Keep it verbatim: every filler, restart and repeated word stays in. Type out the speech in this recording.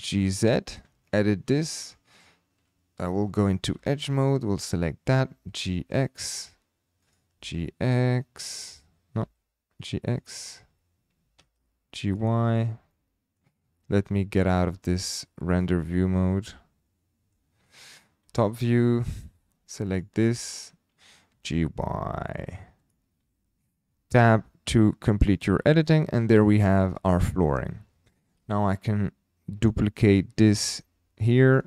G Z, edit this. I will go into edge mode. We'll select that. G X, G X, no, G X, G Y. Let me get out of this render view mode. Top view, select this, G Y. Tab to complete your editing, and there we have our flooring. Now I can duplicate this here,